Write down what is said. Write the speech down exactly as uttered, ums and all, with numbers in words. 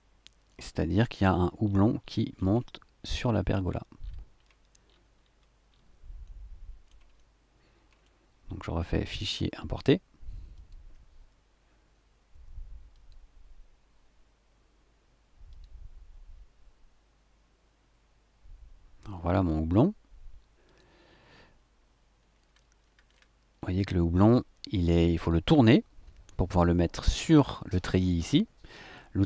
C'est-à-dire qu'il y a un houblon qui monte sur la pergola. Donc je refais fichier importer. Alors voilà mon houblon. Vous voyez que le houblon, il, est, il faut le tourner pour pouvoir le mettre sur le treillis ici.